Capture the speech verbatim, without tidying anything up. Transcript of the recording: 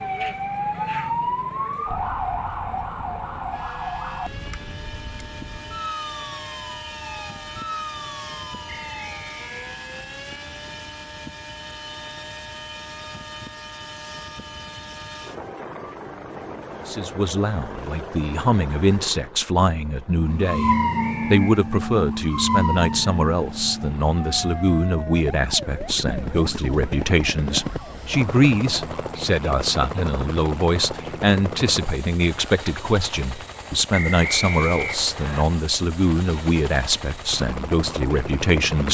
Was loud, like the humming of insects flying at noonday. They would have preferred to spend the night somewhere else than on this lagoon of weird aspects and ghostly reputations. "She breathes," said Arsat in a low voice, anticipating the expected question. "Spend the night somewhere else than on this lagoon of weird aspects and ghostly reputations."